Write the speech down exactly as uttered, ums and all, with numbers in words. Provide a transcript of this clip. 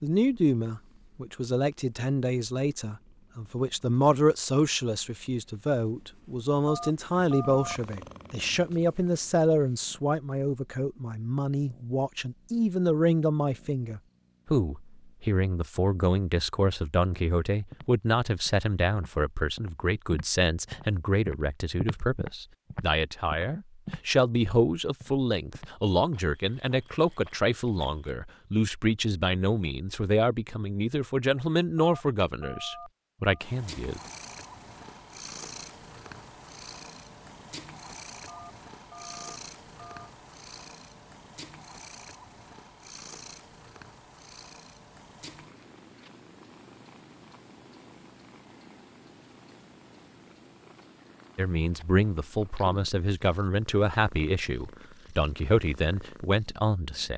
The new Duma, which was elected ten days later, and for which the moderate socialists refused to vote, was almost entirely Bolshevik. They shut me up in the cellar and swiped my overcoat, my money, watch, and even the ring on my finger. Who, hearing the foregoing discourse of Don Quixote, would not have set him down for a person of great good sense and greater rectitude of purpose. Thy attire shall be hose of full length, a long jerkin, and a cloak a trifle longer, loose breeches by no means, for they are becoming neither for gentlemen nor for governors. What I can give their means bring the full promise of his government to a happy issue. Don Quixote then went on to say,